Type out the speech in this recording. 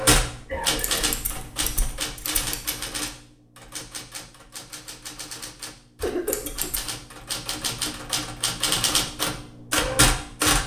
(no speech)